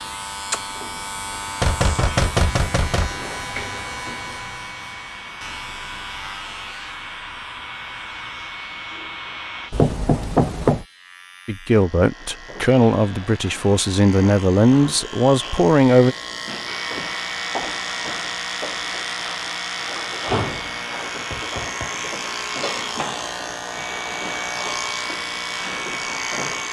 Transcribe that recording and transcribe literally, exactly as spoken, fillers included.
Gilbert, colonel of the British forces in the Netherlands, was poring over